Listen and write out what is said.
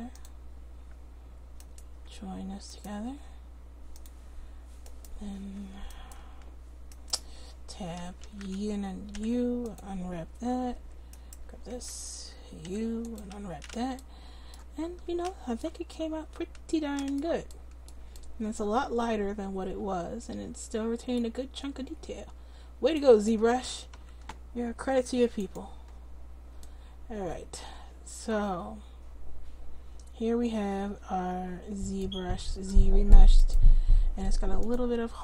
join us together, then tab U and U, unwrap that, grab this U and unwrap that, and you know, I think it came out pretty darn good. And it's a lot lighter than what it was, and it's still retaining a good chunk of detail. Way to go, ZBrush. You're a credit to your people. Alright, so here we have our ZBrush Z remeshed, and it's got a little bit of